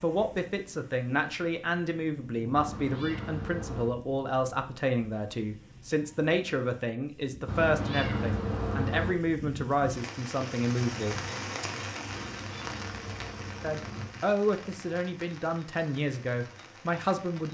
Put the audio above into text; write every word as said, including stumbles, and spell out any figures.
For what befits a thing naturally and immovably must be the root and principle of all else appertaining thereto, since the nature of a thing is the first in everything, and every movement arises from something immovable. Then, oh, if this had only been done ten years ago, my husband would